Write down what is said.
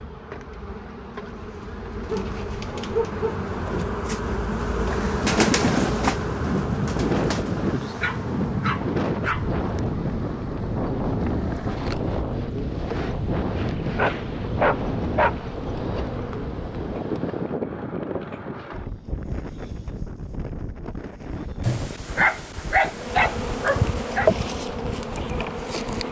(no speech)